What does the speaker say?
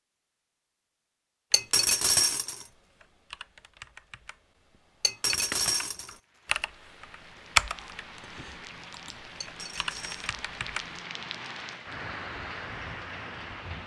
(no speech)